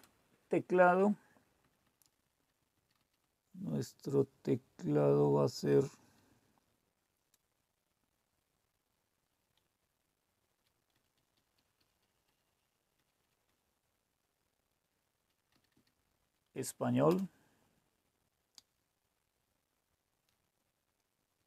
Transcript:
teclado. Nuestro teclado va a ser español.